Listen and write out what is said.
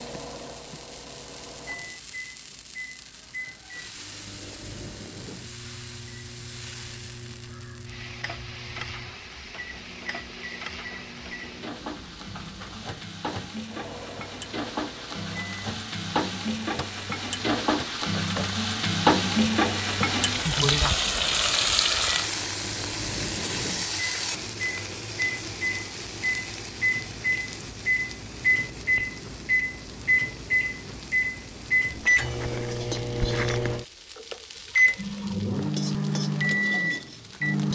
(no speech)